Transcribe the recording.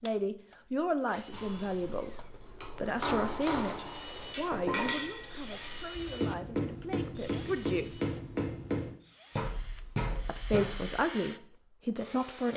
Lady, your life is invaluable, but as for receiving it, why, you would not have us throw you alive into the plague pit, would you? That face was ugly. He did not for an